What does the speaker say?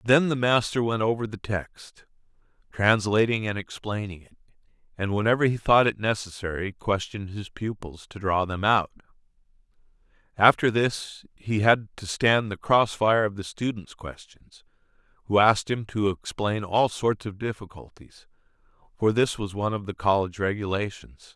Then the master went over the text, translating and explaining it, and whenever he thought it necessary, questioned his pupils to draw them out. After this, he had to stand the crossfire of the students' questions, who asked him to explain all sorts of difficulties, for this was one of the college regulations.